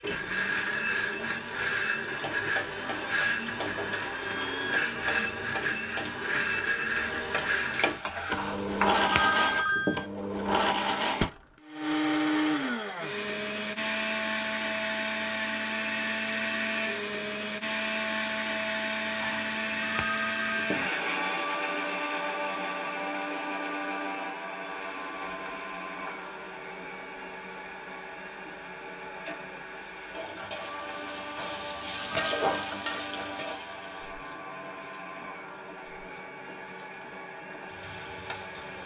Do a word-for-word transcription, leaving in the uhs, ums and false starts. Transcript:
(no speech)